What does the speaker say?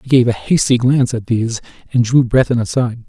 He gave a hasty glance at these and drew breath in a sigh.